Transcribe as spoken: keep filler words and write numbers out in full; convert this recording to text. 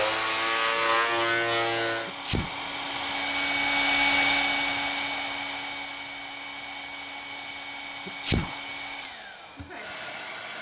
Okay.